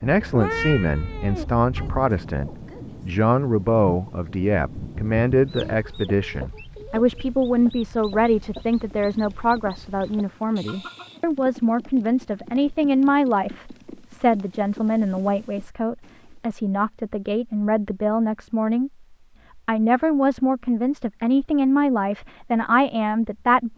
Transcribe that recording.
An excellent seaman and staunch Protestant, Jean Ribaut of Dieppe commanded the expedition. I wish people wouldn't be so ready to think that there is no progress without uniformity. I never was more convinced of anything in my life, said the gentleman in the white waistcoat, as he knocked at the gate and read the bill next morning. I never was more convinced of anything in my life than I am that